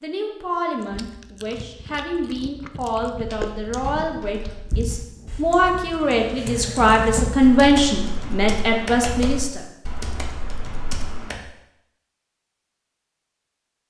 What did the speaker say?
The new parliament, which, having been called without the royal writ, is more accurately described as a convention, met at Westminster.